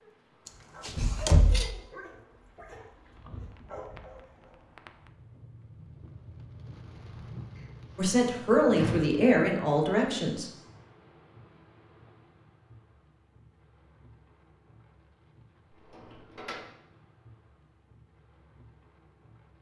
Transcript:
Or sent hurling through the air in all directions.